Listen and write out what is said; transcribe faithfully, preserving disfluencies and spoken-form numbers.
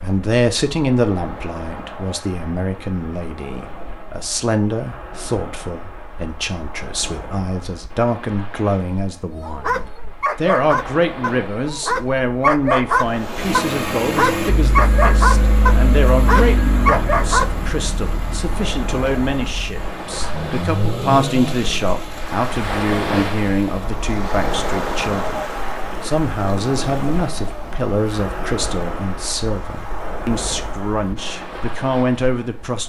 And there, sitting in the lamplight, was the American lady, a slender, thoughtful enchantress with eyes as dark and glowing as the wall. There are great rivers where one may find pieces of gold as big as the fist, and there are great rocks of crystal sufficient to load many ships. The couple passed into the shop, out of view and hearing of the two backstreet children. Some houses had massive pillars of crystal and silver. In Scrunch, the car went over the prostrate